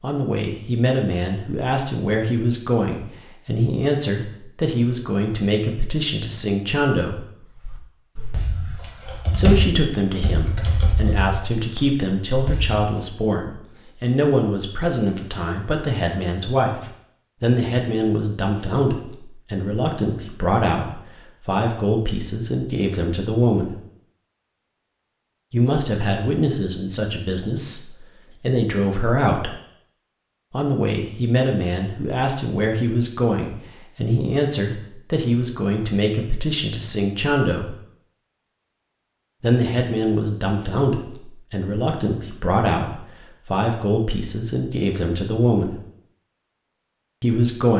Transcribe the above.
On the way he met a man who asked him where he was going, and he answered that he was going to make a petition to Singh Chando. So she took them to him, and asked him to keep them till her child was born, and no one was present at the time but the headman's wife. Then the headman was dumbfounded, and reluctantly brought out 5 gold pieces and gave them to the woman. "You must have had witnesses in such a business," and they drove her out. On the way he met a man who asked him where he was going, and he answered that he was going to make a petition to Singh Chando. Then the headman was dumbfounded, and reluctantly brought out 5 gold pieces and gave them to the woman. He was going